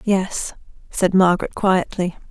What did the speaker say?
"Yes," said Margaret quietly.